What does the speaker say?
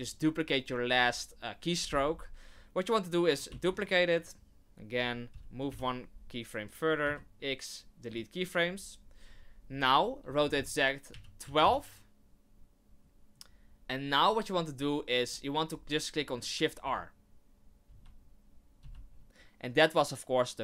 just duplicate your last keystroke. What you want to do is duplicate it. Again, move one keyframe further. X, delete keyframes. Now, rotate Z 12. And now what you want to do is you want to just click on Shift R. And that was, of course, the